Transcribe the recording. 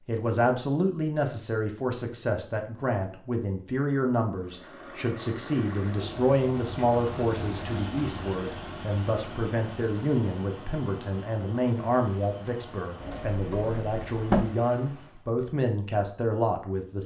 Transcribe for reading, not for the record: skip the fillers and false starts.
It was absolutely necessary for success that Grant, with inferior numbers, should succeed in destroying the smaller forces to the eastward, and thus prevent their union with Pemberton and the main army at Vicksburg. And the war had actually begun. Both men cast their lot with the